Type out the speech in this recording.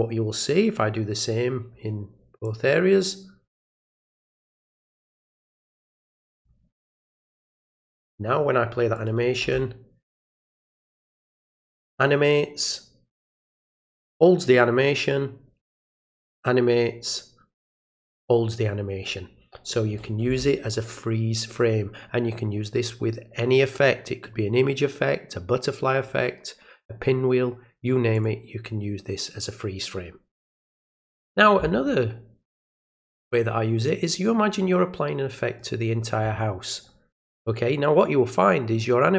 What you will see if I do the same in both areas, now when I play that animation, animates, holds the animation, animates, holds the animation. So you can use it as a freeze frame, and you can use this with any effect. It could be an image effect, a butterfly effect, a pinwheel, you name it, you can use this as a freeze frame. Now another way that I use it is, you imagine you're applying an effect to the entire house. Okay, now what you will find is your